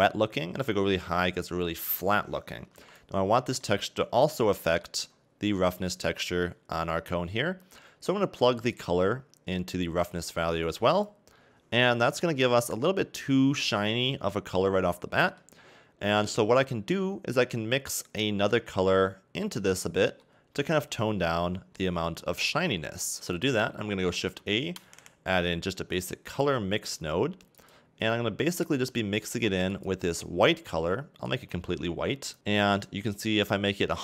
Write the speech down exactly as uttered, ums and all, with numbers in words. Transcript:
flat looking, and if I go really high, it gets really flat looking. Now I want this texture to also affect the roughness texture on our cone here. So I'm going to plug the color into the roughness value as well. And that's going to give us a little bit too shiny of a color right off the bat. And so what I can do is I can mix another color into this a bit to kind of tone down the amount of shininess. So to do that, I'm going to go Shift A, add in just a basic color mix node. And I'm going to basically just be mixing it in with this white color. I'll make it completely white. And you can see if I make it one